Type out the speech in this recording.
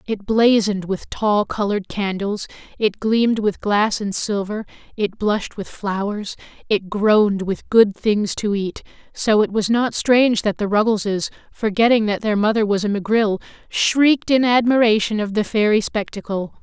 It blazoned with tall colored candles, it gleamed with glass and silver, it blushed with flowers, it groaned with good things to eat, so it was not strange that the Ruggleses, forgetting that their mother was a McGrill, shrieked in admiration of the fairy spectacle.